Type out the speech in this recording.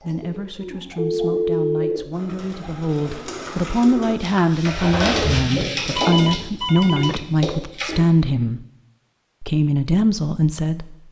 Then ever Sir Tristram smote down knights wondering to behold, but upon the right hand and upon the left hand, that no knight might withstand him. Came in a damsel and said,